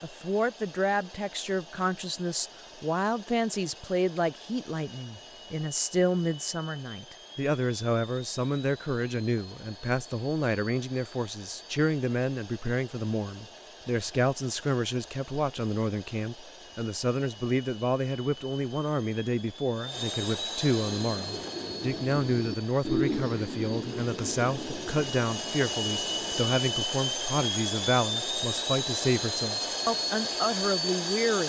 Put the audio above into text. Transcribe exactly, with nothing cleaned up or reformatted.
Athwart the drab texture of consciousness, wild fancies played like heat lightning in a still midsummer night. The others, however, summoned their courage anew, and passed the whole night arranging their forces, cheering the men, and preparing for the morn. Their scouts and skirmishers kept watch on the Northern camp, and the Southerners believed that while they had whipped only one army the day before, they could whip two on the morrow. Dick now knew that the North would recover the field, and that the South, cut down fearfully, though having performed prodigies of valor, must fight to save herself. Felt unutterably weary